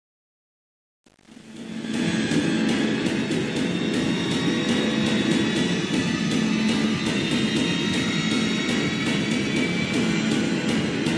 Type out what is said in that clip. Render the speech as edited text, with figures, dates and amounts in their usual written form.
(no speech)